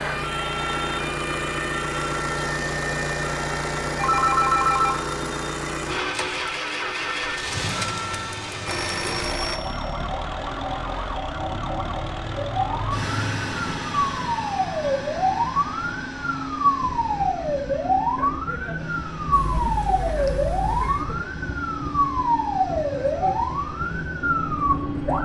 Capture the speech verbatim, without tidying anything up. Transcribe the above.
(no speech)